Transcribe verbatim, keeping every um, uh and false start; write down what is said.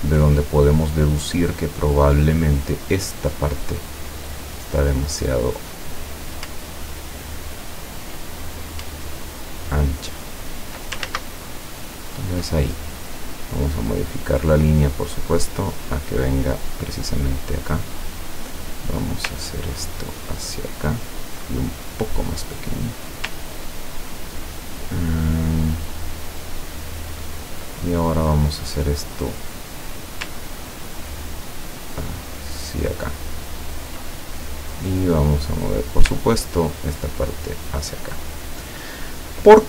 de donde podemos deducir que probablemente esta parte está demasiado ancha. Entonces ahí vamos a modificar la línea, por supuesto, a que venga precisamente acá. Vamos a hacer esto hacia acá y un poco más pequeño. Y ahora vamos a hacer esto hacia acá. Y vamos a mover, por supuesto, esta parte hacia acá. ¿Por